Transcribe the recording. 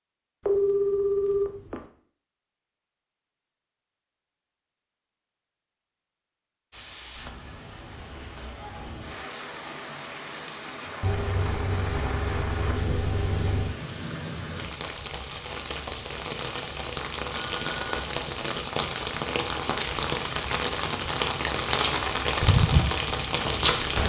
(no speech)